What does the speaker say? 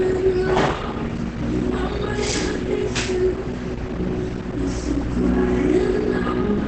(no speech)